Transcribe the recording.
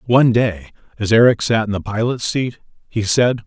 One day, as Eric sat in the pilot's seat, he said,